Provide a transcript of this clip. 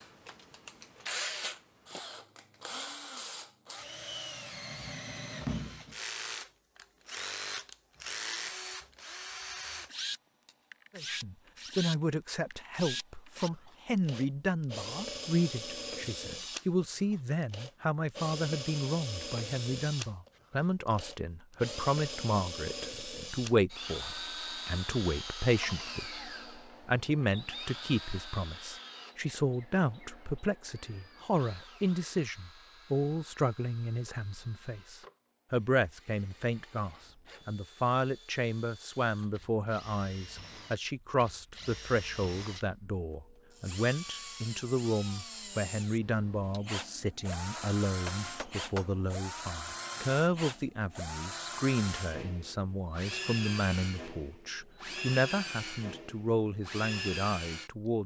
Then I would accept help from Henry Dunbar. Read it, she said. You will see then how my father had been wronged by Henry Dunbar. Clement Austin had promised Margaret to wait for her, and to wait patiently, and he meant to keep his promise. She saw doubt, perplexity, horror, indecision, all struggling in his handsome face. Her breath came in faint gasps, and the firelit chamber swam before her eyes as she crossed the threshold of that door and went into the room where Henry Dunbar was sitting alone before the low fire. The curve of the avenue screened her in some wise from the man in the porch, who never happened to roll his languid eyes towards